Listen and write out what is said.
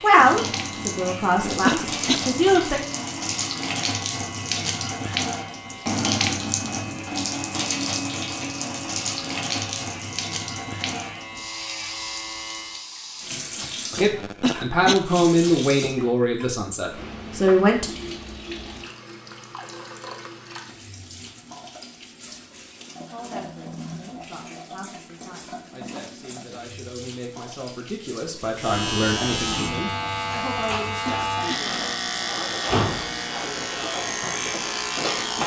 Well, said Little Claus at last, as you have been... and paddled home in the waning glory of the sunset. So he went... I said, seeing that I should only make myself ridiculous by trying to learn anything from him, I hope I will distract you.